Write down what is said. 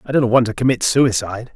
I don't want to commit suicide.